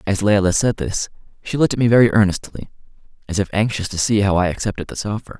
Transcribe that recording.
As Layla said this, she looked at me very earnestly, as if anxious to see how I accepted this offer.